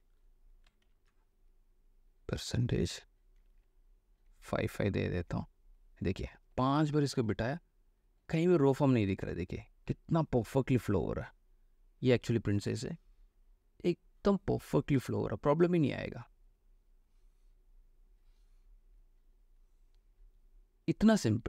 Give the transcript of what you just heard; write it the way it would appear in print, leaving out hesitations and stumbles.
%5 दे देता हूँ। देखिए 5 बार इसको बिठाया, कहीं भी रो फॉर्म नहीं दिख रहा है। देखिए कितना परफेक्टली फ्लो हो रहा है। ये एक्चुअली प्रिंसेस है, एकदम परफेक्टली फ्लो हो रहा है, प्रॉब्लम ही नहीं आएगा। इतना सिंपल।